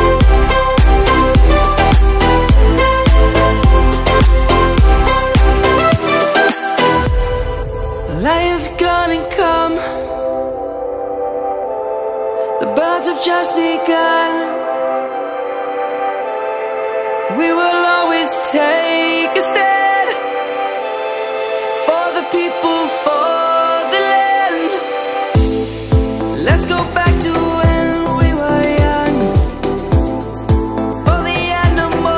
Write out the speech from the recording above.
Light's gonna come. The birds have just begun. We will always take a stand for the people, for the land. Let's go back to